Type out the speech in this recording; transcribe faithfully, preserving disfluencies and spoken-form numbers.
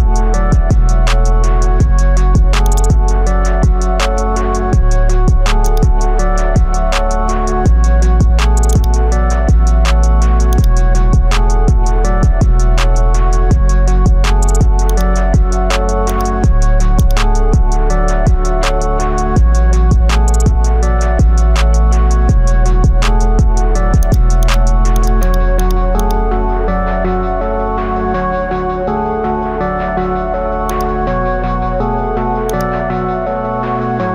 (no speech)